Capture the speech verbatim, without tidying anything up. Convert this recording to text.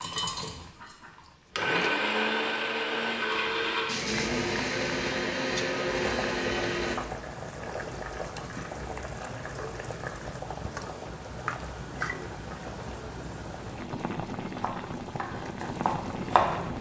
(no speech)